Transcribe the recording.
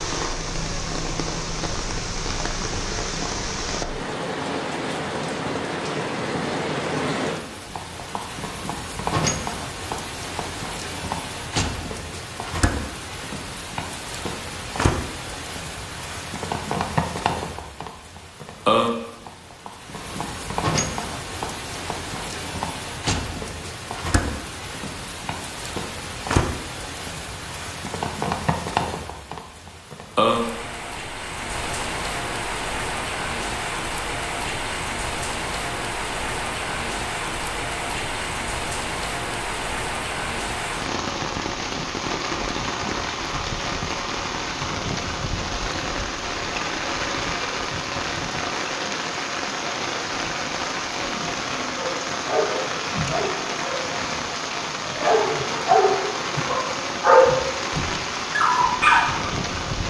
(no speech)